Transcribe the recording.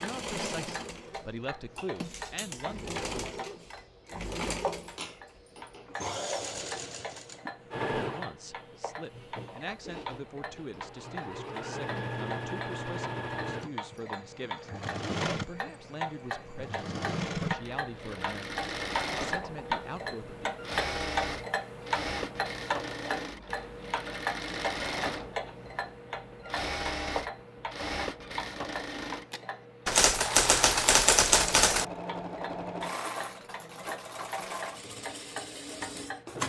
Not precisely, but he left a clue, and one clue. Once, slip, an accent of the fortuitous distinguished this second encounter too persuasively to excuse further misgivings. Perhaps Lanyard was prejudiced by partiality for America, a sentiment the outgrowth of the